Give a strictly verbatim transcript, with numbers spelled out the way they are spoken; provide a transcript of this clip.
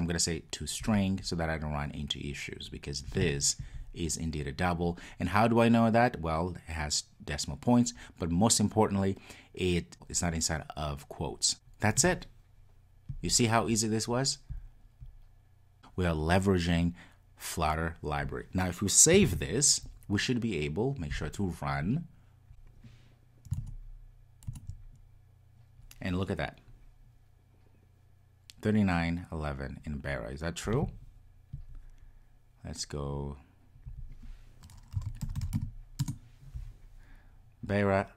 I'm going to say toString so that I don't run into issues, because this is indeed a double. And how do I know that? Well, it has decimal points, but most importantly, it is not inside of quotes. That's it. You see how easy this was? We are leveraging Flutter library. Now, if we save this, we should be able, make sure to run. And look at that. thirty-nine eleven in Bera. Is that true? Let's go. Bera